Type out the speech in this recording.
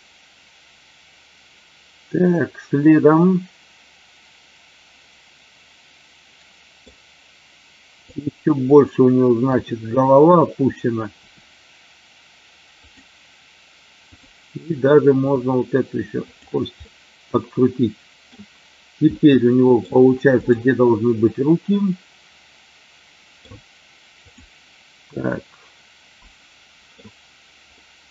Так, следом еще больше у него, значит, голова опущена. И даже можно вот эту еще кость подкрутить. Теперь у него получается, где должны быть руки. Так.